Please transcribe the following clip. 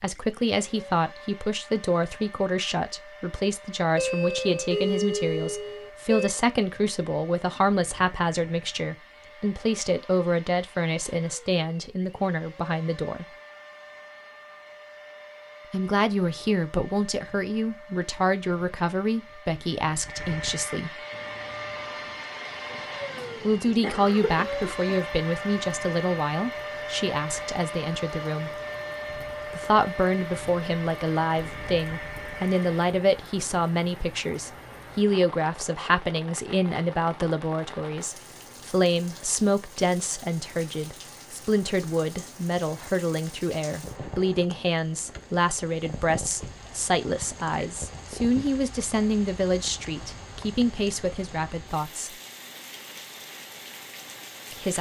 As quickly as he thought, he pushed the door 3/4 shut, replaced the jars from which he had taken his materials, filled a second crucible with a harmless haphazard mixture, and placed it over a dead furnace in a stand in the corner behind the door. "I'm glad you are here, but won't it hurt you? Retard your recovery?" Becky asked anxiously. "Will duty call you back before you have been with me just a little while?" she asked as they entered the room. The thought burned before him like a live thing, and in the light of it he saw many pictures, heliographs of happenings in and about the laboratories. Flame, smoke dense and turgid, splintered wood, metal hurtling through air, bleeding hands, lacerated breasts, sightless eyes. Soon he was descending the village street, keeping pace with his rapid thoughts.